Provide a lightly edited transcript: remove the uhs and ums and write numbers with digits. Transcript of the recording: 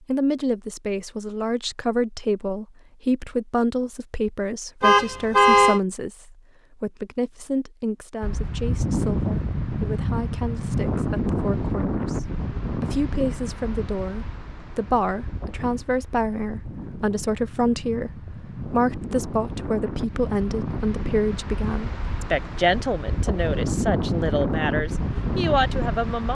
In the middle of the space was a large covered table, heaped with bundles of papers, registers and summonses, with magnificent inkstands of chased silver, and with high candlesticks at the four corners. A few paces from the door, the bar, a transverse barrier, and a sort of frontier, marked the spot where the people ended and the peerage began. Expect gentlemen to notice such little matters. You ought to have a